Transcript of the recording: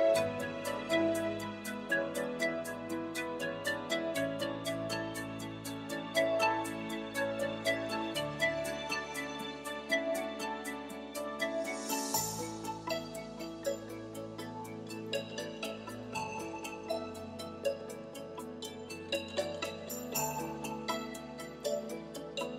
(no speech)